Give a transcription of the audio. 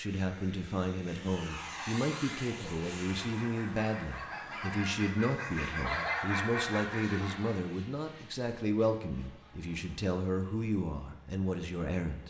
should happen to find him at home, he might be capable of receiving you badly. If he should not be at home, it is most likely that his mother would not exactly welcome you if you should tell her who you are and what is your errand.